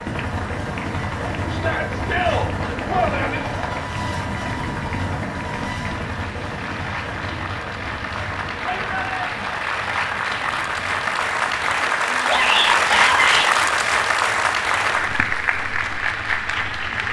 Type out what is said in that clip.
Stand still! Well, damn it!